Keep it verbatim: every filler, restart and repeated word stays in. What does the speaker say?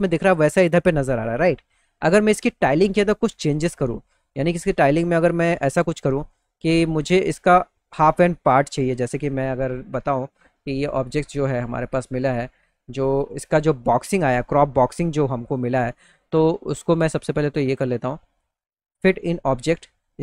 में दिख रहा है वैसा इधर पे नजर आ रहा है, राइट। अगर मैं इसकी टाइलिंग किया तो कुछ चेंजेस करूँ, यानी कि इसकी टाइलिंग में अगर मैं ऐसा कुछ करूँ कि मुझे इसका हाफ एंड पार्ट चाहिए, जैसे कि मैं अगर बताऊँ कि ये ऑब्जेक्ट जो है हमारे पास मिला है, जो इसका जो बॉक्सिंग आया, क्रॉप बॉक्सिंग जो हमको मिला है, तो उसको मैं सबसे पहले तो ये कर लेता हूँ, फिट इन ऑब्जेक्ट,